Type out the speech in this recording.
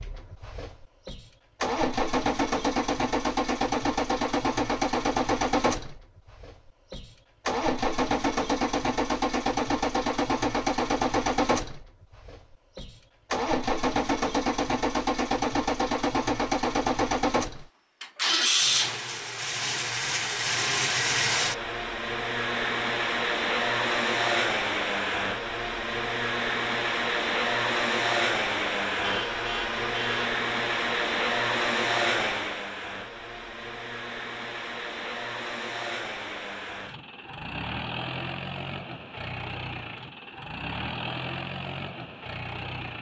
(no speech)